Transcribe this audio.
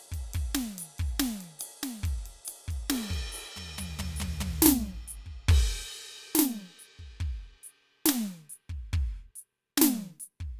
(no speech)